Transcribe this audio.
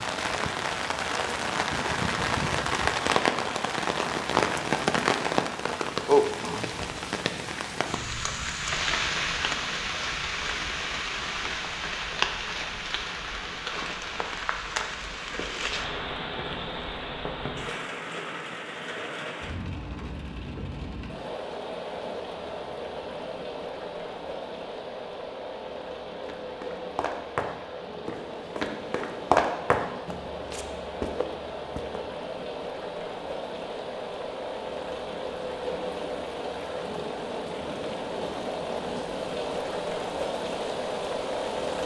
(no speech)